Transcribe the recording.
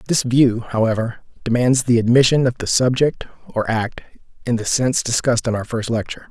This view, however, demands the admission of the subject or act in the sense discussed in our first lecture.